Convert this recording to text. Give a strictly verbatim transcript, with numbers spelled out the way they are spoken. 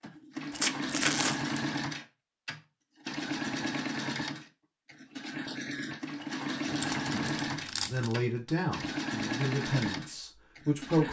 then laid it down, the Independence, which proclaimed